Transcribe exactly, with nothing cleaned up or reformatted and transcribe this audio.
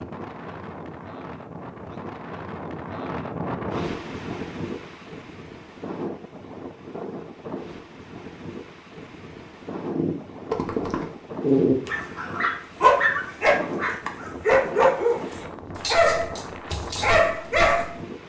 (no speech)